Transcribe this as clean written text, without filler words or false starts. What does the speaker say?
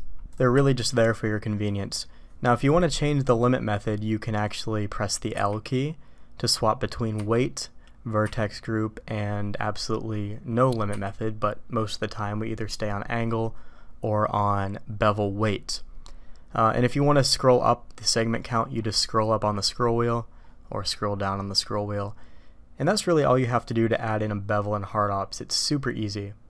They're really just there for your convenience. Now if you want to change the limit method, you can actually press the L key to swap between weight, vertex group, and absolutely no limit method, but most of the time we either stay on angle or on bevel weight. And if you want to scroll up the segment count, you just scroll up on the scroll wheel or scroll down on the scroll wheel. And that's really all you have to do to add in a bevel and hard ops. It's super easy.